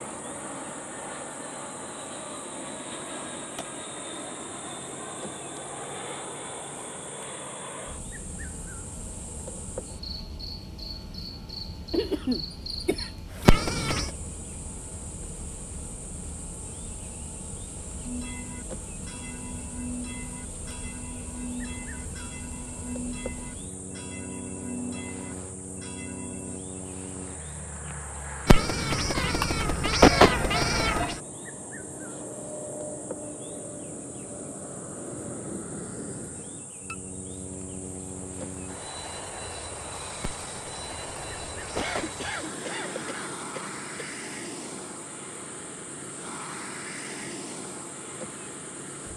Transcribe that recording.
(no speech)